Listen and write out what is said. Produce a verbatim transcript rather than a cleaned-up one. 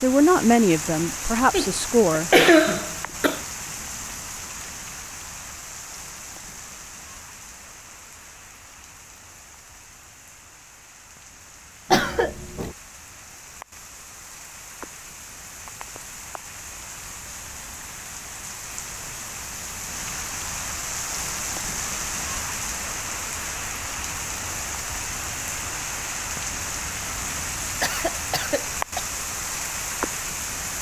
There were not many of them, perhaps a score.